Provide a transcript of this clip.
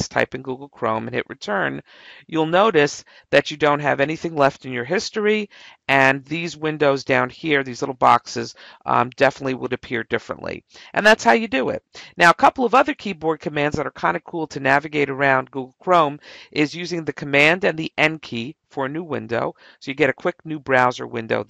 type in Google Chrome and hit return, you'll notice that you don't have anything left in your history, and these windows down here, these little boxes, definitely would appear differently. And that's how you do it. Now, a couple of other keyboard commands that are kind of cool to navigate around Google Chrome is using the Command and the N key for a new window. So you get a quick new browser window